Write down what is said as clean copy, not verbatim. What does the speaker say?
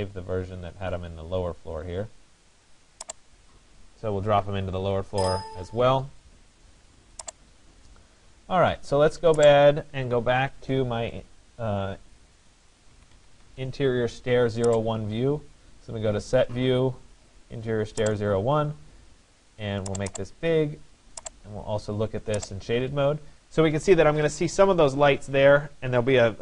the version that had them in the lower floor here. So we'll drop them into the lower floor as well. Alright, so let's go ahead and go back to my interior stair 01 view. So we go to set view, interior stair 01, and we'll make this big, and we'll also look at this in shaded mode. So we can see that I'm going to see some of those lights there, and there'll be a